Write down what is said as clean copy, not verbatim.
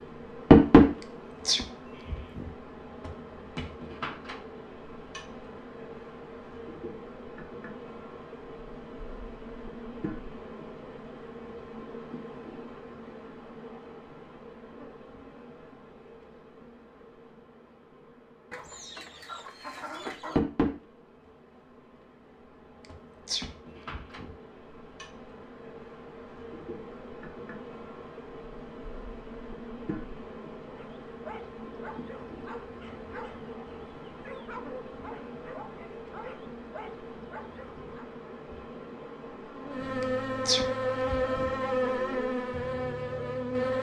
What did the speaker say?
(no speech)